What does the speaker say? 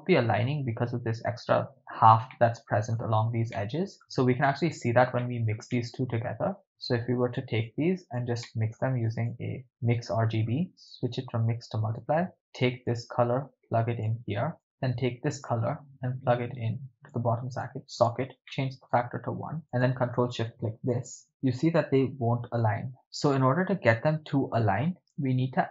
be aligning because of this extra half that's present along these edges. So we can actually see that when we mix these two together. So if we were to take these and just mix them using a mix RGB, switch it from mix to multiply, take this color, plug it in here, then take this color and plug it in to the bottom socket, change the factor to 1, and then Control-Shift click this, you see that they won't align. So in order to get them to align, we need to